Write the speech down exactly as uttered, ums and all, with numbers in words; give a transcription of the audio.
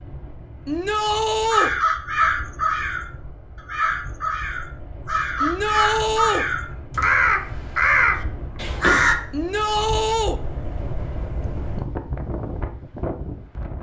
No! No! No!